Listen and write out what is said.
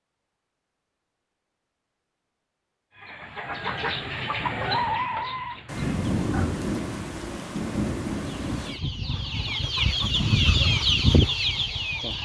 (no speech)